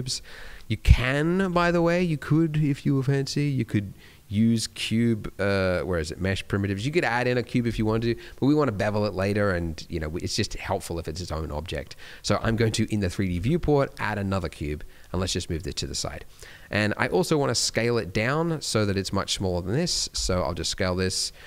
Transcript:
You can, by the way, you could, if you were fancy, you could use cube, mesh primitives. You could add in a cube if you want to, but we want to bevel it later, and you know, it's just helpful if it's its own object. So I'm going to, in the 3D viewport, add another cube, and let's just move this to the side. And I also want to scale it down so that it's much smaller than this. So I'll just scale this